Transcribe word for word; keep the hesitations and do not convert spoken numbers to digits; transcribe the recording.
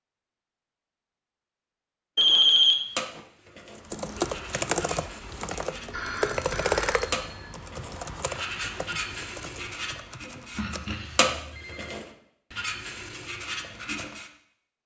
(no speech)